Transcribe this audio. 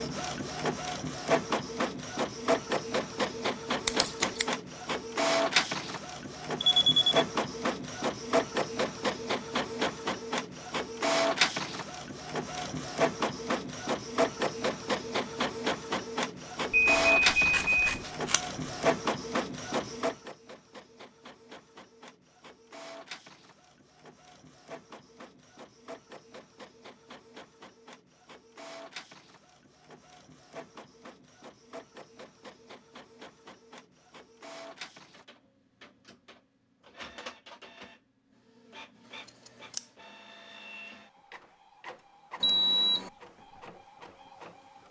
(no speech)